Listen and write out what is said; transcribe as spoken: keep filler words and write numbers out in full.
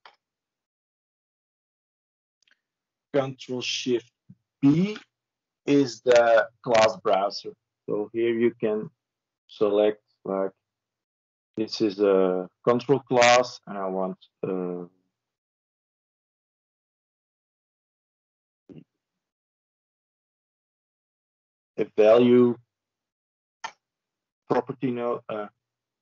Control Shift B is the class browser. So here you can select, like, this is a control class, and I want uh, a value property node, uh,